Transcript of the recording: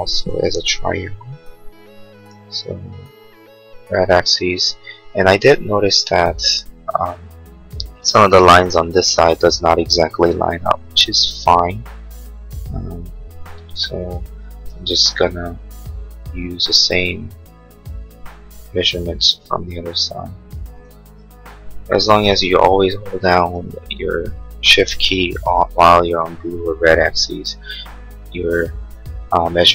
also as a triangle. So red axis, and I did notice that some of the lines on this side does not exactly line up, which is fine. So I'm just gonna use the same measurements from the other side. As long as you always hold down your shift key while you're on blue or red axes, your measurement